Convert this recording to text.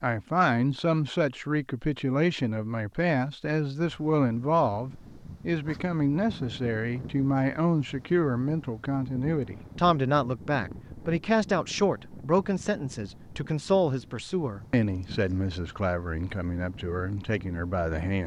I find some such recapitulation of my past as this will involve is becoming necessary to my own secure mental continuity. Tom did not look back, but he cast out short, broken sentences to console his pursuer. Annie, said Mrs. Clavering, coming up to her and taking her by the hand.